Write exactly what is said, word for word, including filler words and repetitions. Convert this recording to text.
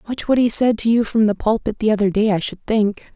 Much what he said to you from the pulpit the other day, I should think.